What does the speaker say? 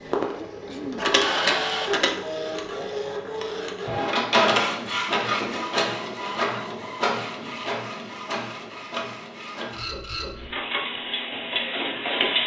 (no speech)